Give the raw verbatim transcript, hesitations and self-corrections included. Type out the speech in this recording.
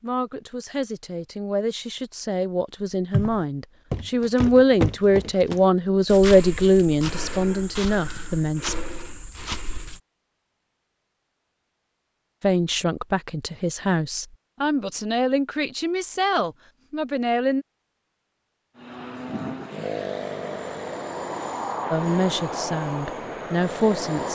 Margaret was hesitating whether she should say what was in her mind. She was unwilling to irritate one who was already gloomy and despondent enough, the men said. Fane shrunk back into his house. I'm but an ailing creature mysel'. I've been ailing. A measured sound, now forcing itself